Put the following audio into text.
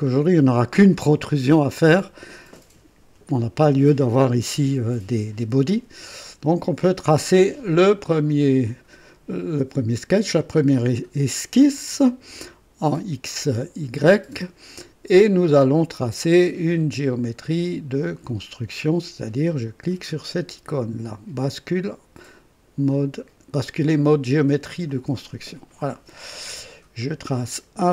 Aujourd'hui, il n'y aura qu'une protrusion à faire. On n'a pas lieu d'avoir ici des bodies. Donc on peut tracer le premier sketch, la première esquisse en XY. Et nous allons tracer une géométrie de construction, c'est-à-dire je clique sur cette icône-là, basculer mode géométrie de construction. Voilà. Je trace un